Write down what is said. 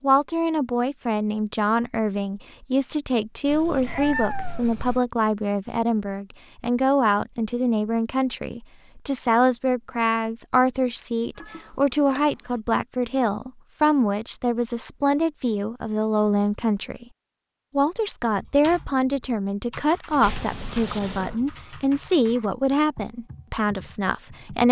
Walter and a boyfriend named John Irving used to take 2 or 3 books from the public library of Edinburgh and go out into the neighboring country, to Salisbury Crags, Arthur's Seat, or to a height called Blackford Hill, from which there was a splendid view of the lowland country. Walter Scott thereupon determined to cut off that particular button and see what would happen. £1 of snuff, and